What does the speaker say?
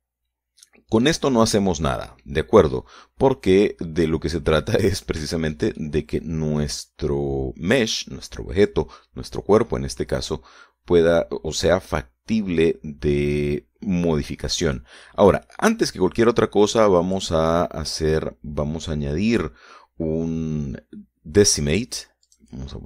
Con esto no hacemos nada, ¿de acuerdo? Porque de lo que se trata es precisamente de que nuestro mesh, nuestro objeto, nuestro cuerpo en este caso, pueda o sea factible de modificación. Ahora, antes que cualquier otra cosa, vamos a añadir un decimate. Vamos a